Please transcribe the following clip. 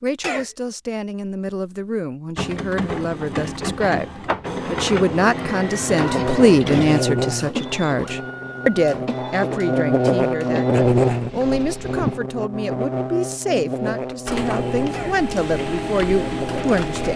Rachel was still standing in the middle of the room when she heard her lover thus described, but she would not condescend to plead in answer to such a charge. Did, after he drank tea here that night. Only Mr. Comfort told me it wouldn't be safe not to see how things went a little before you understand.